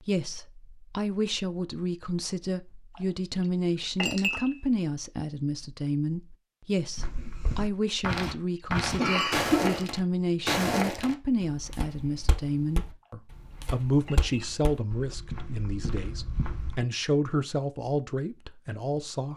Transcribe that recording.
Yes, I wish I would reconsider your determination and accompany us, added Mr. Damon. Yes, I wish I would reconsider your determination and accompany us, added Mr. Damon. A movement she seldom risked in these days, and showed herself all draped and all soft